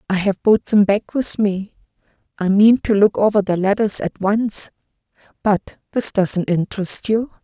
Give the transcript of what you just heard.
I have brought them back with me. I mean to look over the letters at once. But this doesn't interest you.